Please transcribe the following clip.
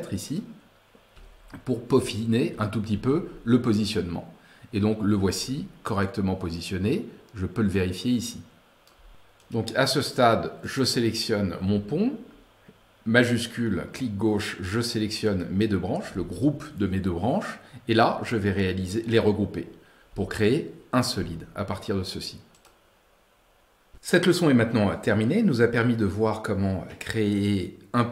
ici pour peaufiner un tout petit peu le positionnement. Et donc le voici correctement positionné, je peux le vérifier ici. Donc à ce stade, je sélectionne mon pont, majuscule, clic gauche, je sélectionne mes deux branches, le groupe de mes deux branches, et là je vais les regrouper pour créer un solide à partir de ceci. Cette leçon est maintenant terminée, nous a permis de voir comment créer un